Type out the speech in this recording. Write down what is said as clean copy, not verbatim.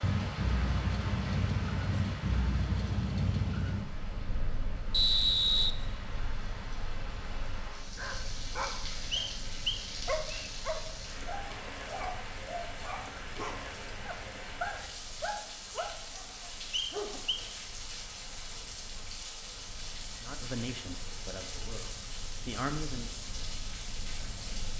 Not of a nation, but of the world. The armies and